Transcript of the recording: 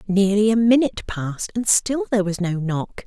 Nearly a minute passed and still there was no knock.